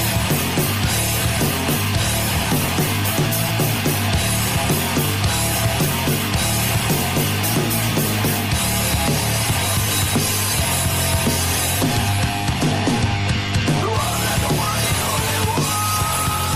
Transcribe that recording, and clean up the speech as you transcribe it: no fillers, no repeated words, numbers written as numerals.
(no speech)